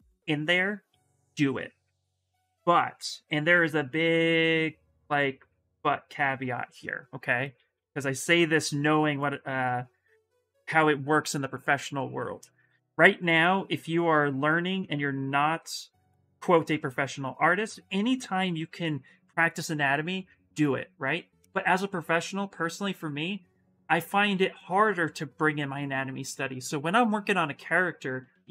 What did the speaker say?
in there, do it. But, and there is a big, like, but caveat here, okay? Because I say this knowing what how it works in the professional world. Right now, if you are learning and you're not, quote, a professional artist, anytime you can practice anatomy, do it, right? But as a professional, personally for me, I find it harder to bring in my anatomy studies. So when I'm working on a character,